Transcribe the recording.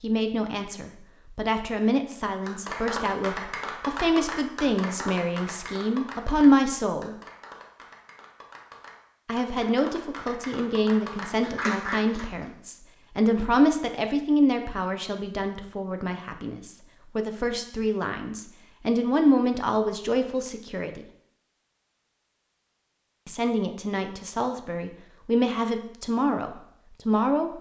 He made no answer, but after a minute's silence burst out with, "A famous good thing, this marrying scheme, upon my soul! I have had no difficulty in gaining the consent of my kind parents, and am promised that everything in their power shall be done to forward my happiness," were the first 3 lines, and in one moment all was joyful security. "Sending it to night to Salisbury, we may have it to morrow. To morrow?